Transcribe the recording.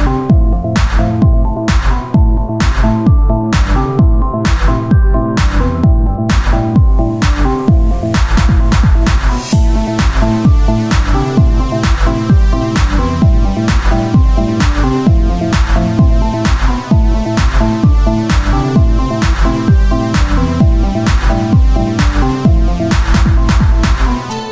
(no speech)